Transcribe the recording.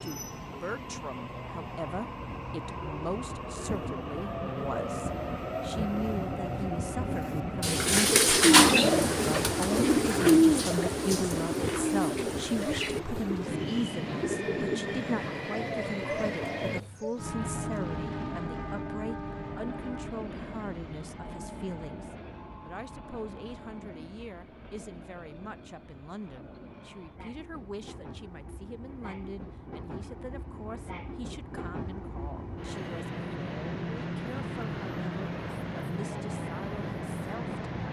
to Bertram, however, it most certainly was. She knew that he was suffering from the instinct from the futile love itself. She wished to put him at his ease in this, but she did not quite give him credit for the full sincerity and the upright, uncontrolled heartedness of his feelings. But I suppose $800 a year isn't very much up in London. She repeated her wish that she might see him in London, and he said that of course he should come and call. She was very careful, however, that Mr. Silo himself